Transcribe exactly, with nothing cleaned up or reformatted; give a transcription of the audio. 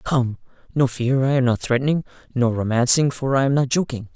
Come, no fear, I am not threatening, nor romancing, for I am not joking.